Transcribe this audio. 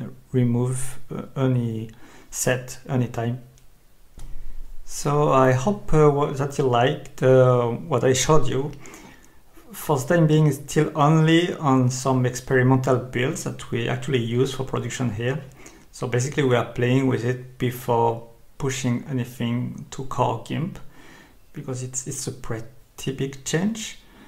remove any set anytime. So I hope that you liked what I showed you. For the time being, still only on some experimental builds that we actually use for production here. So basically we are playing with it before pushing anything to Core GIMP, because it's a pretty big change.